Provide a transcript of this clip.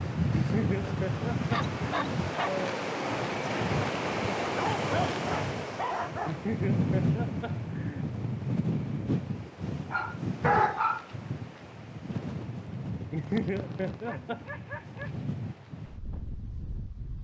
(no speech)